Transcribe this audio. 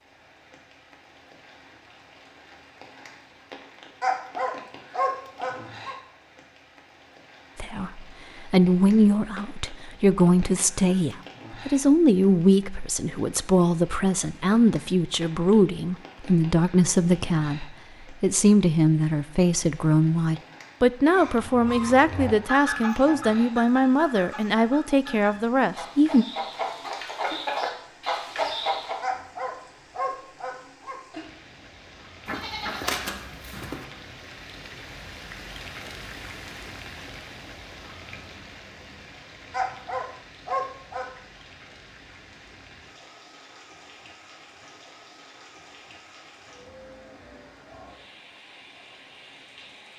There. And when you're out, you're going to stay. It is only a weak person who would spoil the present and the future brooding. In the darkness of the cab, it seemed to him that her face had grown white. But now perform exactly the task imposed on you by my mother, and I will take care of the rest.